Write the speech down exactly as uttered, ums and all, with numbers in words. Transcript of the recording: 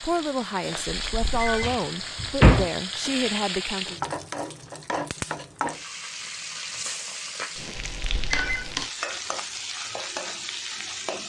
Poor little Hyacinth, left all alone, but there, she had had the Countess.